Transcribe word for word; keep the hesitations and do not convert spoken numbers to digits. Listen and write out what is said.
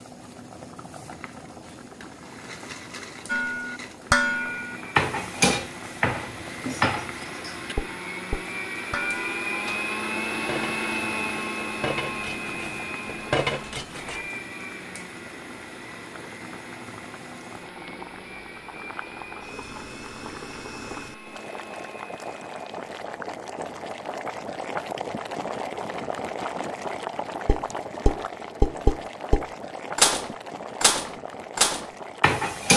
(no speech)